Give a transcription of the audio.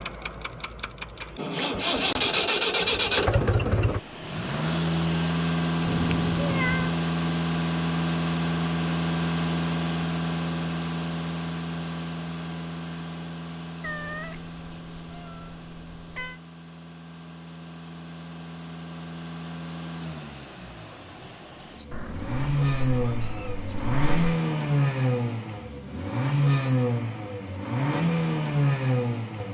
(no speech)